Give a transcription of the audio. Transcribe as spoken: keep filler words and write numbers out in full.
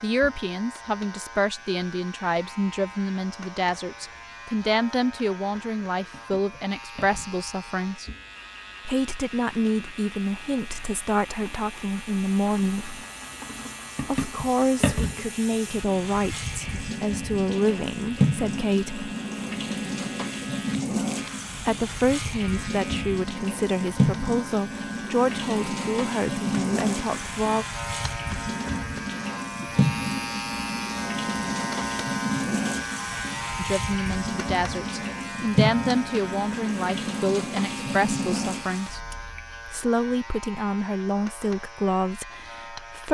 The Europeans, having dispersed the Indian tribes and driven them into the deserts, condemned them to a wandering life full of inexpressible sufferings. Kate did not need even a hint to start her talking in the morning. Of course we could make it all right, as to a living, said Kate. At the first hint that she would consider his proposal, George Holt drew her to him and talked Rob. Driven them into the deserts, condemned them to a wandering life full of inexpressible sufferings. Slowly putting on her long silk gloves,